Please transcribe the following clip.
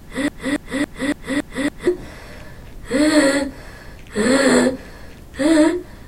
(no speech)